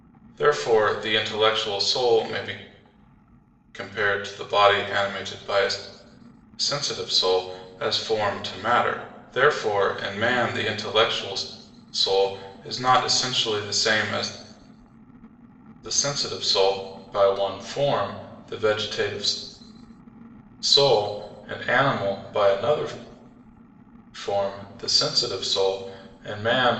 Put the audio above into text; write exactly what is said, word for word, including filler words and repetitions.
Therefore, the intellectual soul may be compared to the body animated by a sensitive soul as form to matter. Therefore, in man the intellectual soul is not essentially the same as the sensitive soul by one form, the vegetative soul, and animal by another form, the sensitive soul, and man